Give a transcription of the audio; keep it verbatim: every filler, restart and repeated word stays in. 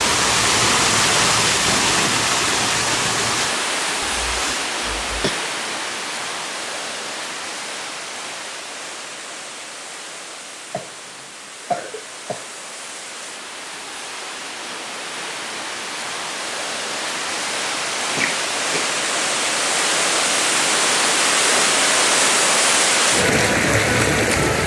(no speech)